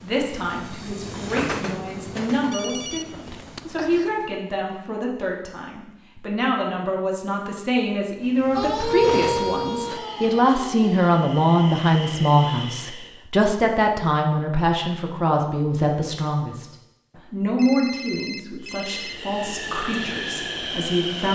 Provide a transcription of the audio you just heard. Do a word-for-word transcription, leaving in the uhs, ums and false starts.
This time, to his great annoyance, the number was different, so he reckoned them for the third time. But now the number was not the same as either of the previous ones. He had last seen her on the lawn behind the Small House, just at that time when her passion for Crosbie was at the strongest. No more dealings with such false creatures as he had found